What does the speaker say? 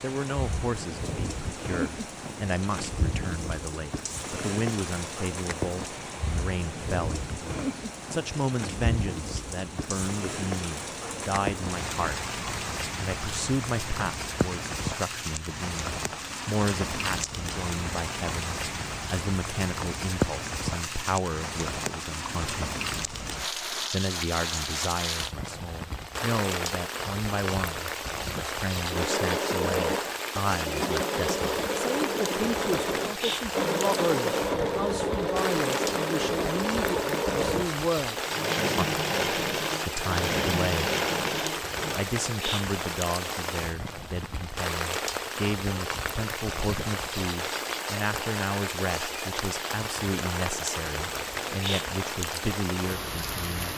There were no horses to be procured, and I must return by the lake. The wind was unfavorable, and the rain fell. At such moments, vengeance that burned within me died in my heart, and I pursued my path towards the destruction of the wind, more as a task enjoined by heavens, as the mechanical impulse of some power of which I was unconscious, than as the ardent desire of my soul. Know that one by one, the friends were snatched away. I was left desolate. Save the thinkers, proficient in robbery, as from violence, and we shall immediately pursue work. The time delay. I disencumbered the dogs of their dead companions, gave them a plentiful portion of food, and after an hour's rest, which was absolutely necessary, and yet which was bitterly irksome to me,